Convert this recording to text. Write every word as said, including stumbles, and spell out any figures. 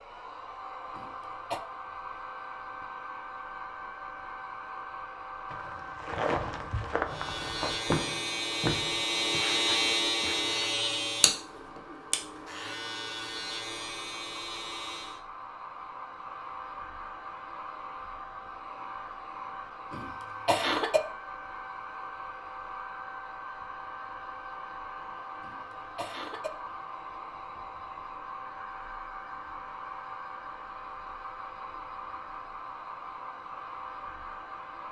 (no speech)